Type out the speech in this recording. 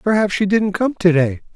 Perhaps she didn't come today.